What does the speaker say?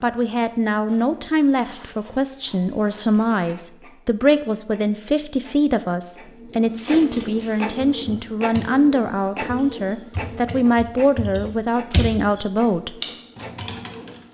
But we had now no time left for question or surmise. The brig was within 50 feet of us, and it seemed to be her intention to run under our counter that we might board her without putting out a boat.